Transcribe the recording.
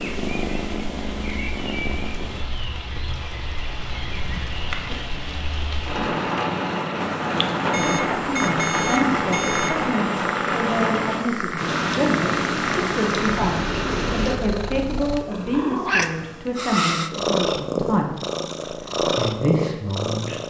Capable of being restored to assembling according to time. In this moment,